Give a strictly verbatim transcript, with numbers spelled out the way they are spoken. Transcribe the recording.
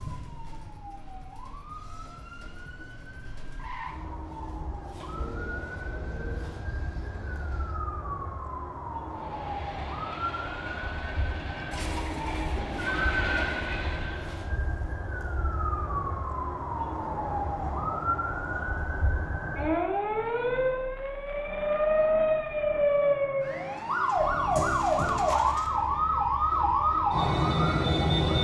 (no speech)